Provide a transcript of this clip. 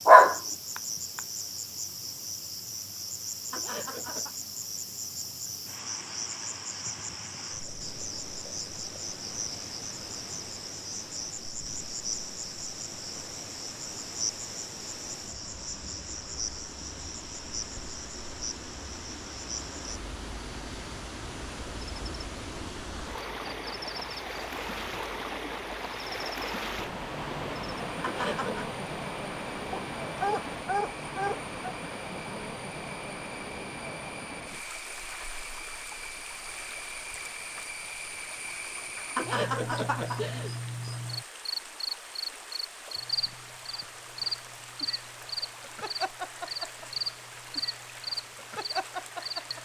(no speech)